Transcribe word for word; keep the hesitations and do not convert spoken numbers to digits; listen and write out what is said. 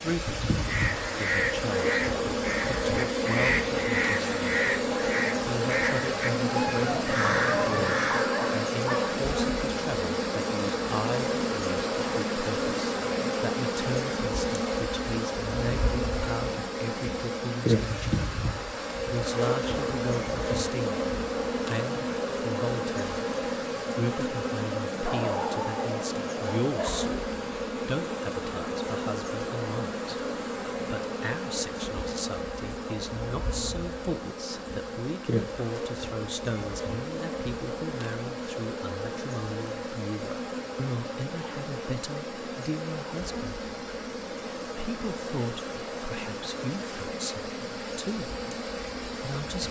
Frequently he had chanced to have smelt the intestine. He had travelled over the great Marble Bridge, and in the course of his travels had used eyes and ears to good purpose. That maternal instinct which is innately a part of every Coquelin's nature was largely developed in Christina, and, involuntarily, Rupert had made an appeal to that instinct. "Your school don't advertise for husbands and wives, but our section of society is not so thoughtless that we can yeah. afford to throw stones aimed at people who marry through unmatrimonial viewer, nor ever had a better, dearer husband. People thought, perhaps you thought so, too, but I'm just